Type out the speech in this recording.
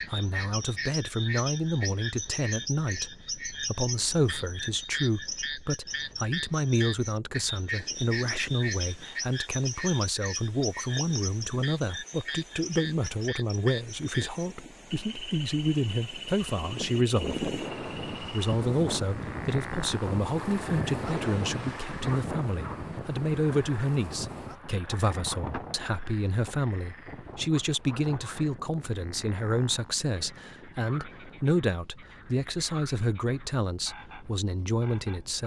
I'm now out of bed from 9 in the morning to 10 at night. Upon the sofa, it is true, but I eat my meals with Aunt Cassandra in a rational way, and can employ myself and walk from one room to another. But it don't matter what a man wears if his heart isn't easy within him. So far she resolved. Resolving also that if possible a mahogany-furnished bedroom should be kept in the family, and made over to her niece, Kate Vavasour. Happy in her family, she was just beginning to feel confidence in her own success, and, no doubt, the exercise of her great talents was an enjoyment in itself.